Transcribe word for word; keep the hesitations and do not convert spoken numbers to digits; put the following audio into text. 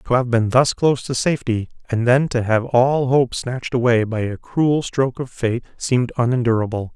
to have been thus close to safety, and then to have all hope snatched away by a cruel stroke of fate, seemed unendurable.